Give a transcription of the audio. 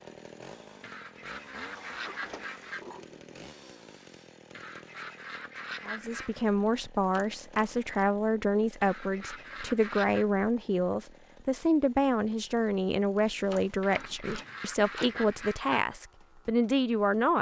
Houses become more sparse as the traveler journeys upwards to the grey round hills that seem to bound his journey in a westerly direction. Yourself equal to the task, but indeed you are not.